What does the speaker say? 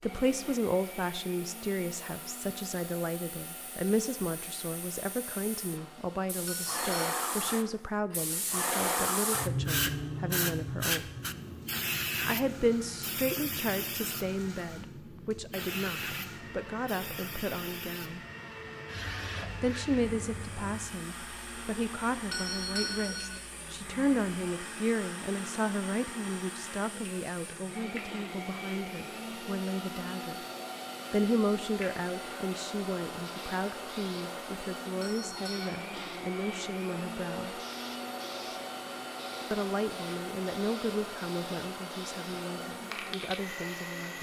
The place was an old-fashioned, mysterious house, such as I delighted in, and Mrs. Montresor was ever kind to me, albeit a little stern, for she was a proud woman and cared but little for children, having none of her own. I had been straitly charged to stay in bed, which I did not, but got up and put on a gown. Then she made as if to pass him, but he caught her by her right wrist. She turned on him with fury, and I saw her right hand reach stealthily out over the table behind her, where lay the dagger. Then he motioned her out, and she went like a proud queen, with her glorious head erect, and no shame on her brow. But a light woman, and that no good would come of my Uncle Hugh's having wed her, with other things of a like